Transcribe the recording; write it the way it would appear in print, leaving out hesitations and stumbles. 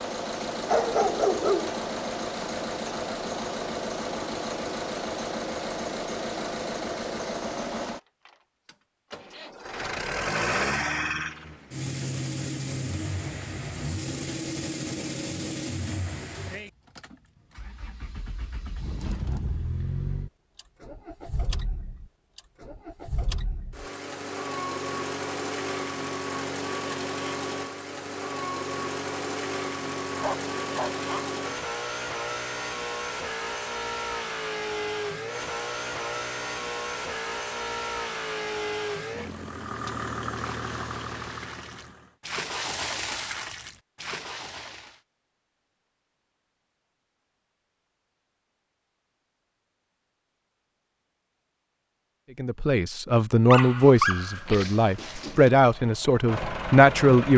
Taken the place of the normal voices of bird life, spread out in a sort of natural